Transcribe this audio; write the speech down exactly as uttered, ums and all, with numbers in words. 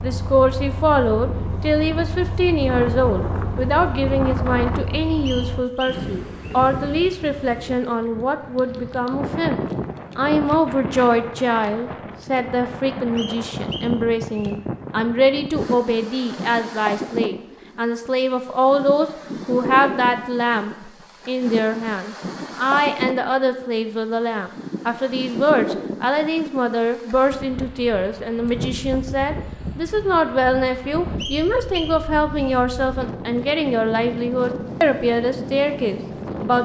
This course he followed till he was fifteen years old, without giving his mind to any useful pursuit, or the least reflection on what would become of him. "I am overjoyed, child," said the African magician, embracingly. "I am ready to obey thee as thy slave, and the slave of all those who have that lamp in their hands. I and the other slaves of the lamp." After these words, Aladdin's mother burst into tears, and the magician said, "This is not well, nephew. You must think of helping yourself and getting your livelihood." There appeared a staircase, about